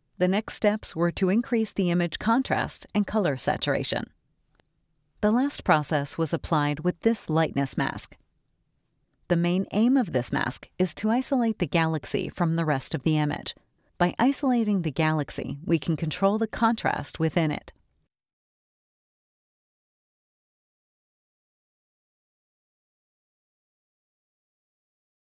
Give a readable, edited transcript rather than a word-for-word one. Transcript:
The next steps were to increase the image contrast and color saturation. The last process was applied with this lightness mask. The main aim of this mask is to isolate the galaxy from the rest of the image. By isolating the galaxy, we can control the contrast within it.